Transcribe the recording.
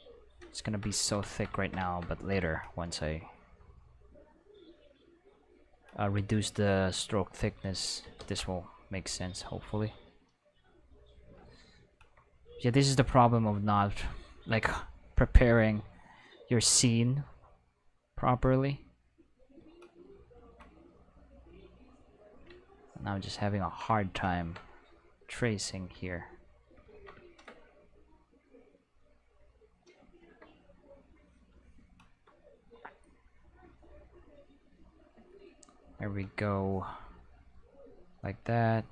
It's gonna be so thick right now, but later once I reduce the stroke thickness, this will make sense, hopefully. Yeah, this is the problem of not like preparing your scene properly. And I'm just having a hard time tracing here. There we go, like that.